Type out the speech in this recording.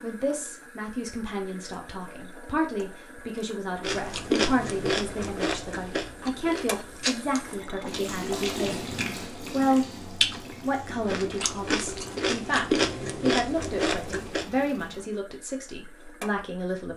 With this, Matthew's companion stopped talking, partly because she was out of breath, and partly because they had reached the light. I can't feel exactly perfectly happy because, well, what colour would you call this? In fact, he had looked at 20 very much as he looked at 60, lacking a little of